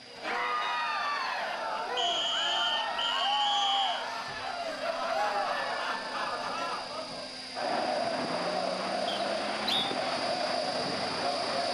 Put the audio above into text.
(no speech)